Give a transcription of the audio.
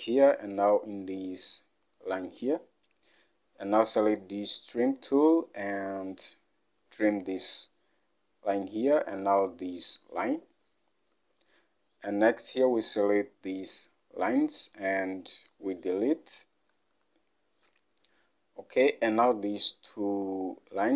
here and now in this line here, and now select this trim tool and trim this line here and now this line. And next here we select these lines and we delete. Okay, and now these two lines